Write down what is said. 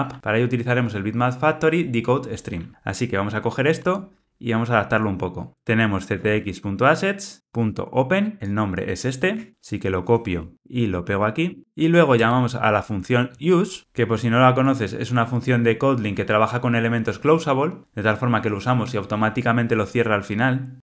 Para ello utilizaremos el Bitmap Factory Decode Stream. Así que vamos a coger esto y vamos a adaptarlo un poco. Tenemos ctx.assets.open, el nombre es este, así que lo copio y lo pego aquí. Y luego llamamos a la función use, que por si no la conoces es una función de Kotlin que trabaja con elementos closable, de tal forma que lo usamos y automáticamente lo cierra al final.